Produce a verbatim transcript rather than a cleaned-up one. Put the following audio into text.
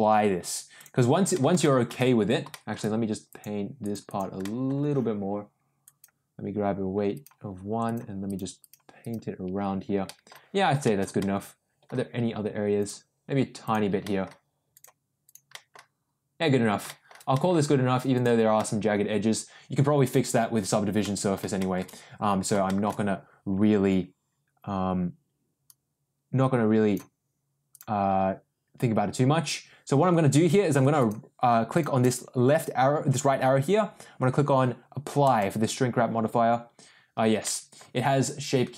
apply this. Because once, once you're okay with it, actually let me just paint this part a little bit more. Let me grab a weight of one and let me just paint it around here. Yeah, I'd say that's good enough. Are there any other areas? Maybe a tiny bit here. Yeah, good enough. I'll call this good enough, even though there are some jagged edges. You can probably fix that with subdivision surface anyway. Um, so I'm not gonna really, um, not gonna really uh, think about it too much. So what I'm gonna do here is I'm gonna uh, click on this left arrow, this right arrow here. I'm gonna click on apply for the shrink wrap modifier. Uh, yes, it has shape